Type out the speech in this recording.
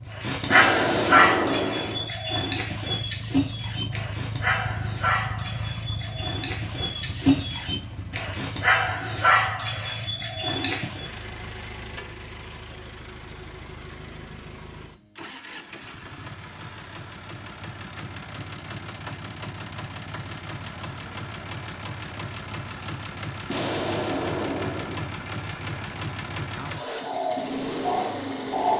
(no speech)